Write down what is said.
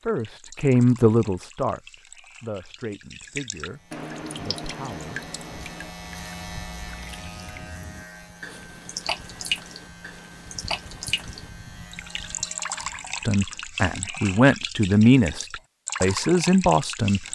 First came the little start, the straightened figure, the power. And we went to the meanest places in Boston